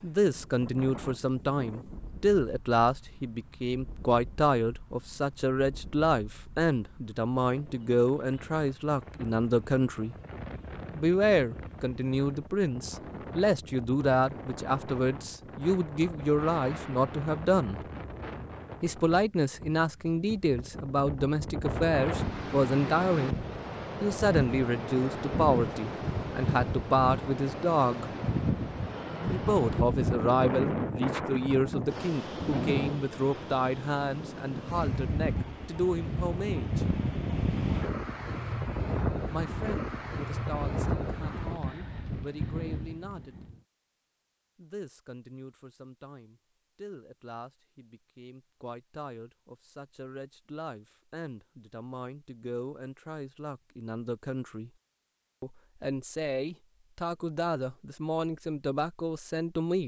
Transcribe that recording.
This continued for some time, till at last he became quite tired of such a wretched life, and determined to go and try his luck in another country. "Beware," continued the prince, "lest you do that which afterwards you would give your life not to have done." His politeness in asking details about domestic affairs was untiring. He was suddenly reduced to poverty, and had to part with his dog. Report of his arrival reached the ears of the king, who came with rope-tied hands and haltered neck to do him homage. My friend, with his tall silk hat on, very gravely nodded. This continued for some time, till at last he became quite tired of such a wretched life, and determined to go and try his luck in another country, and say, "Thakur Dada, this morning some tobacco was sent to me.